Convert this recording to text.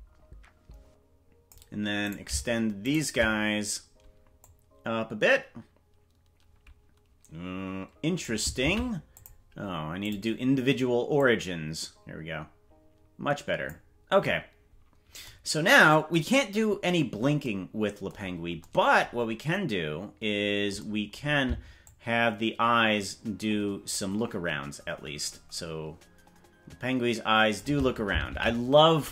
And then extend these guys up a bit. Interesting. Oh, I need to do individual origins. There we go. Much better. Okay. So now, we can't do any blinking with Lopengui, but what we can do is we can have the eyes do some look-arounds, at least. So, Lopengui's eyes do look around. I love